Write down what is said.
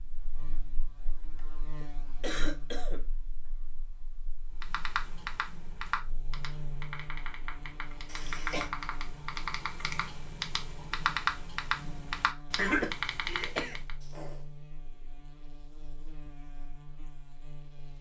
(no speech)